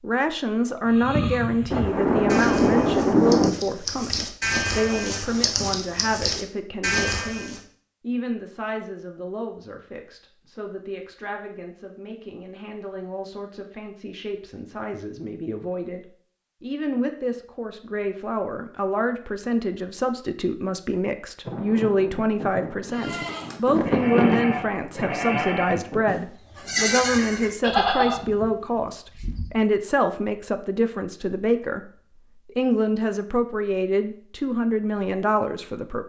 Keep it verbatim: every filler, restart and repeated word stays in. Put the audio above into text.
Rations are not a guarantee that the amount mentioned will be forthcoming. They only permit one to have it if it can be obtained. Even the sizes of the loaves are fixed, so that the extravagance of making and handling all sorts of fancy shapes and sizes may be avoided. Even with this coarse gray flour, a large percentage of substitute must be mixed, usually twenty-five percent. Both England and France have subsidized bread. The government has set a price below cost, and itself makes up the difference to the baker. England has appropriated two hundred million dollars for the purpose.